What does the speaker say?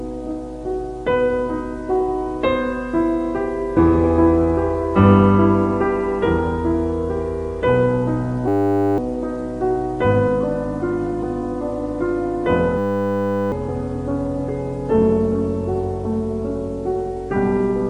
(no speech)